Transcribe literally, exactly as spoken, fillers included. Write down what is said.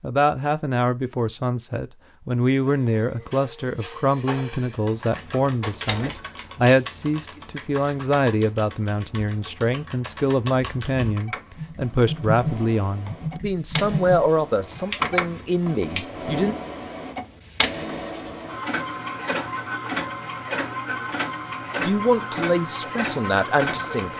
about half an hour before sunset, when we were near a cluster of crumbling pinnacles that formed the summit, I had ceased to feel anxiety about the mountaineering strength and skill of my companion, and pushed rapidly on. There'd been somewhere or other something in me. You didn't... You want to lay stress on that and to sink